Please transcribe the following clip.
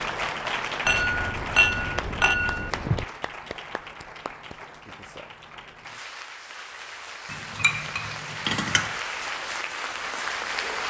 (no speech)